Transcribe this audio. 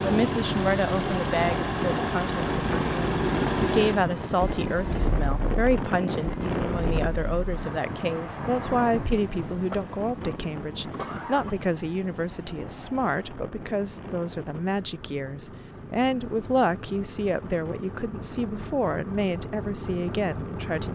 When Mrs. Shimerda opened the bag and stirred the contents, it gave out a salty, earthy smell, very pungent even among the other odors of that cave. That's why I pity people who don't go up to Cambridge, not because the university is smart, but because those are the magic years. And with luck, you see out there what you couldn't see before and mayn't ever see again. Try to